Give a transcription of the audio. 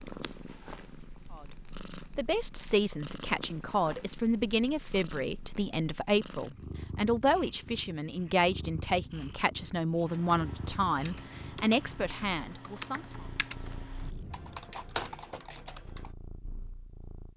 The best season for catching cod is from the beginning of February to the end of April, and although each fisherman engaged in taking them catches no more than one at a time, an expert hand will sometimes